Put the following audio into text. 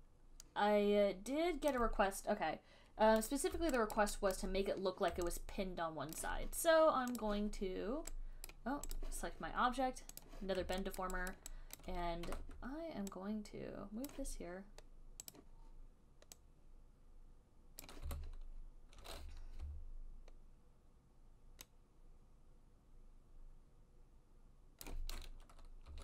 I did get a request. Okay. Specifically, the request was to make it look like it was pinned on one side. So I'm going to select my object, another bend deformer, and I am going to move this here.